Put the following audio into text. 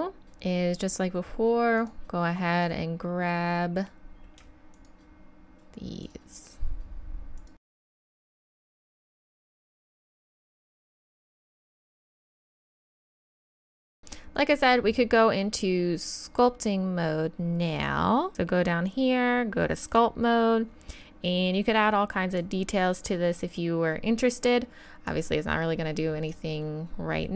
is just like before, go ahead and grab these. Like I said, we could go into sculpting mode now. So go down here, go to sculpt mode, and you could add all kinds of details to this if you were interested. Obviously, it's not really going to do anything right